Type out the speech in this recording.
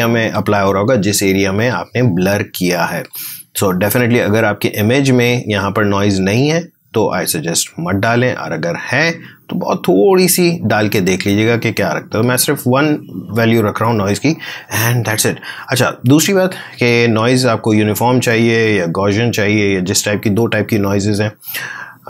में अप्लाई हो रहा होगा जिस एरिया में आपने ब्लर किया है। सो डेफिनेटली अगर आपकी इमेज में यहाँ पर नॉइज़ नहीं है तो आई सजेस्ट मत डालें, और अगर है तो बहुत थोड़ी सी डाल के देख लीजिएगा कि क्या रखता है। मैं सिर्फ 1 वैल्यू रख रहा हूँ नॉइज़ की, एंड दैट्स इट। अच्छा, दूसरी बात कि नॉइज़ आपको यूनिफॉर्म चाहिए या गॉसियन चाहिए या जिस टाइप की 2 टाइप की नॉइज़ेज़ हैं।